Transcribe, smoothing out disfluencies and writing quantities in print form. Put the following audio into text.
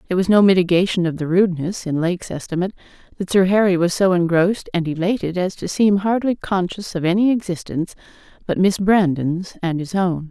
It was no mitigation of the rudeness, in Lake's estimate, that Sir Harry was so engrossed and elated as to seem hardly conscious of any existence but Miss Brandon's and his own.